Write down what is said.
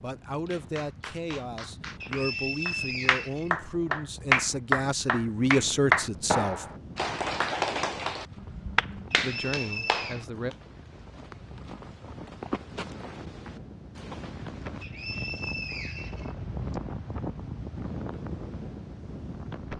But out of that chaos, your belief in your own prudence and sagacity reasserts itself. The journey as the rip.